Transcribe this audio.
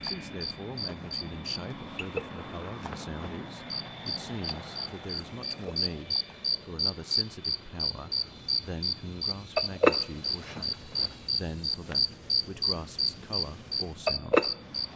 Since therefore magnitude and shape are further from the colour than sound is, it seems that there is much more need for another sensitive power than can grasp magnitude or shape, than for that which grasps colour or sound.